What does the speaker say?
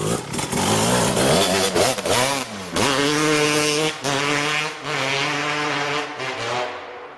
(no speech)